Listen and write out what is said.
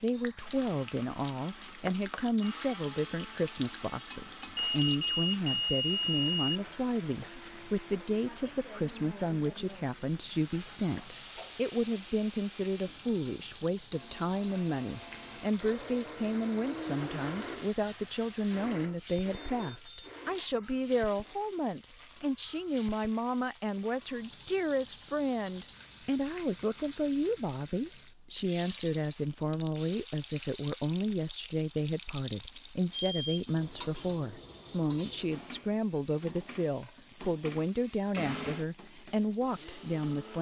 They were 12 in all and had come in several different Christmas boxes, and each one had Betty's name on the flyleaf, with the date of the Christmas on which it happened to be sent. It would have been considered a foolish waste of time and money, and birthdays came and went sometimes without the children knowing that they had passed. "I shall be there a whole month, and she knew my mama and was her dearest friend." "And I was looking for you, Bobby," she answered as informally as if it were only yesterday they had parted, instead of 8 months before. The moment she had scrambled over the sill, pulled the window down after her, and walked down the